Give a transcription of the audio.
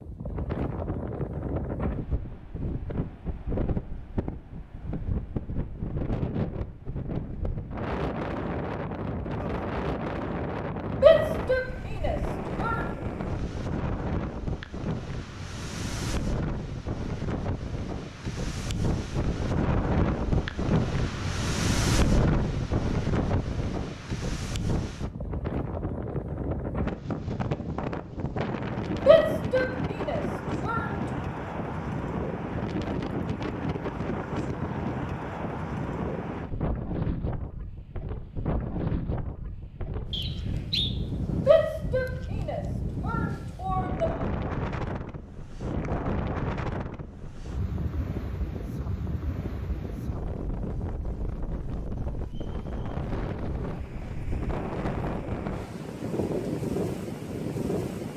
(no speech)